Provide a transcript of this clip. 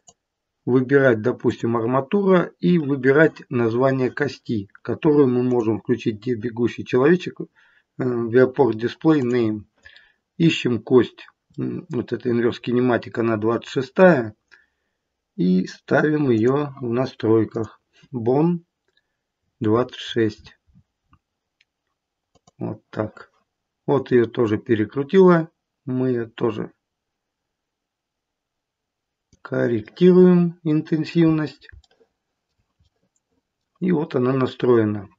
выбирать, допустим, арматура и выбирать название кости, которую мы можем включить, где бегущий человечек, Viewport Display Name. Ищем кость, вот это Inverse Kinematic, она 26-я, и ставим ее в настройках. Bone 26. Вот так. Вот ее тоже перекрутила. Мы ее тоже корректируем интенсивность. И вот она настроена.